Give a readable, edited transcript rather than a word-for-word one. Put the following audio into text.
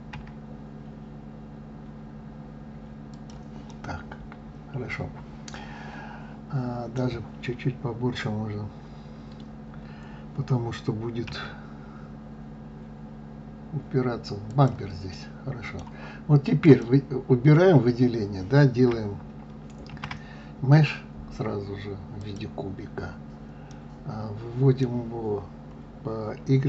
Так, хорошо. Даже чуть-чуть побольше можно, потому что будет упираться в бампер здесь. Хорошо. Вот теперь убираем выделение, да, делаем меш сразу же в виде кубика, выводим его по Y